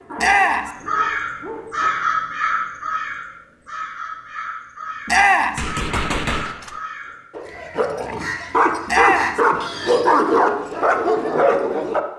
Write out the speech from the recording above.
Ass! Ass! Ass!